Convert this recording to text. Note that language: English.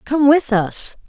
Come with us.